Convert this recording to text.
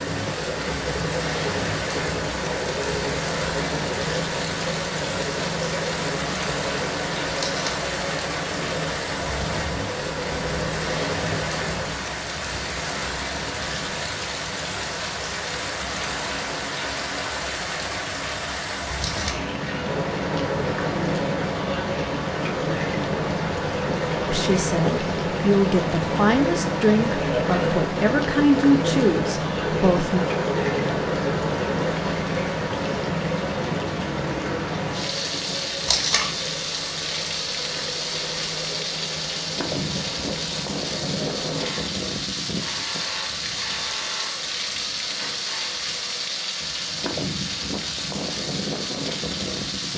She said, "You'll get the finest drink of whatever kind you choose, both."